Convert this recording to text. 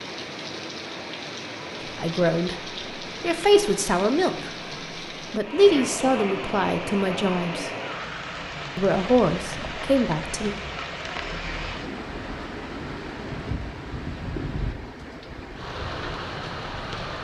I groaned. "You're faced with sour milk." But Liddy seldom replied to my jibes. Where a horse came back to me.